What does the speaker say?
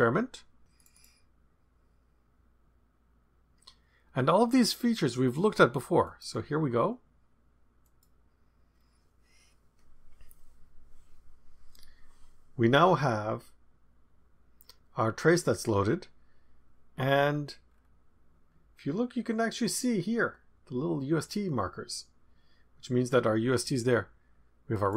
experiment. And all of these features we've looked at before. So here we go. We now have our trace that's loaded. And if you look, you can actually see here the little UST markers, which means that our UST is there. We have our